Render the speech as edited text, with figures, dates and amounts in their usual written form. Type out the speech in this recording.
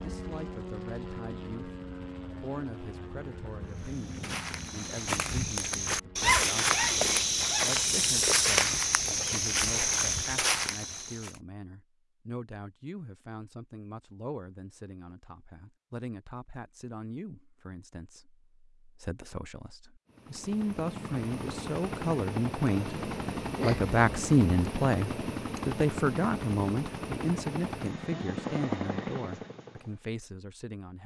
Dislike of the red-tide youth, born of his predatory opinions and every intimacy with the personality, was different to his most sarcastic magisterial manner. No doubt you have found something much lower than sitting on a top hat. Letting a top hat sit on you, for instance, said the socialist. The scene thus framed was so colored and quaint, like a back scene in play, that they forgot a moment the insignificant figure standing at the door. Faces are sitting on